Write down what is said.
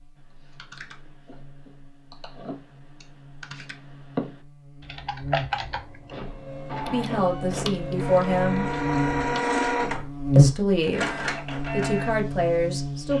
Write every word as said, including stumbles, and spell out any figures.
beheld the scene before him. Just to leave. The two card players still